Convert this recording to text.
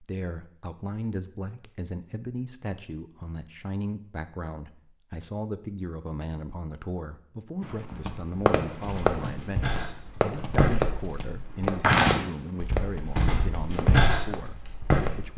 There, outlined as black as an ebony statue on that shining background, I saw the figure of a man upon the tour. Before breakfast on the morning following my adventure, I went down the corridor and it was the room in which Barrymore had been on the night before, which